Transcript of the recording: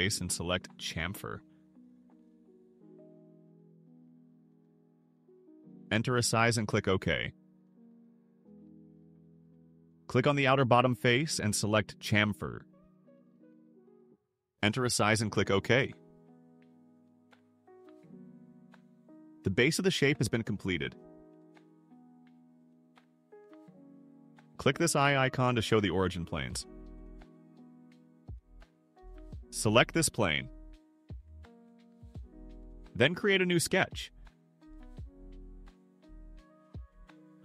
and select chamfer. Enter a size and click OK. Click on the outer bottom face and select chamfer. Enter a size and click OK. The base of the shape has been completed. Click this eye icon to show the origin planes. Select this plane. Then create a new sketch.